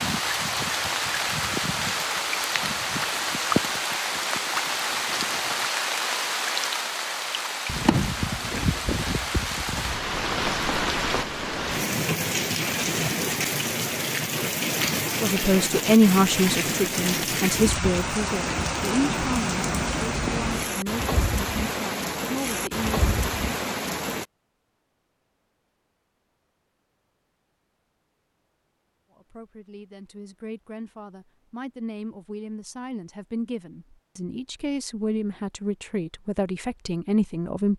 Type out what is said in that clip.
Was opposed to any harshness of treatment, and his will prevailed. The English Parliament was no nor was the English more appropriately than to his great-grandfather might the name of William the Silent have been given. In each case, William had to retreat without effecting anything of importance.